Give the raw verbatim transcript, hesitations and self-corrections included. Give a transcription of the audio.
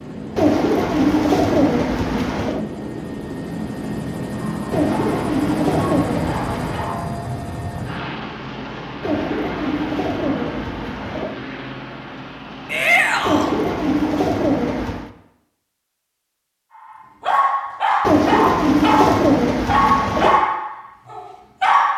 (no speech)